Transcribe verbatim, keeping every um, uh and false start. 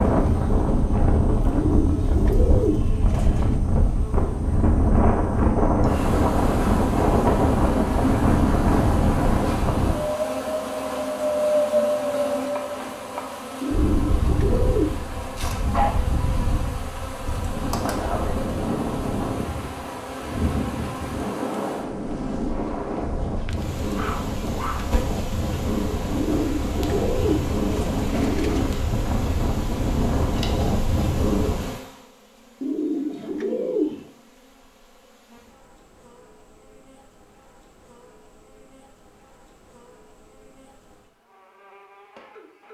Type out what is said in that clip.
(no speech)